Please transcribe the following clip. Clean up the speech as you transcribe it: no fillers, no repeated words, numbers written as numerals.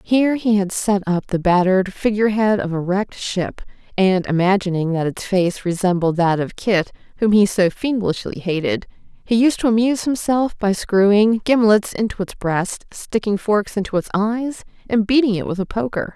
Here he had set up the battered figurehead of a wrecked ship, and imagining that its face resembled that of Kit, whom he so fiendishly hated, he used to amuse himself by screwing gimlets into its breast, sticking forks into its eyes, and beating it with a poker.